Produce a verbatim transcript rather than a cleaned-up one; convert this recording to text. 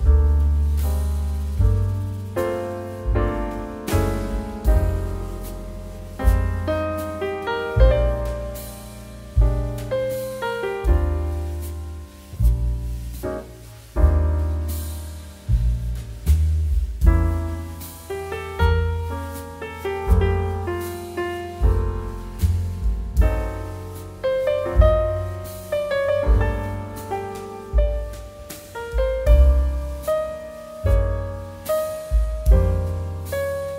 (no speech)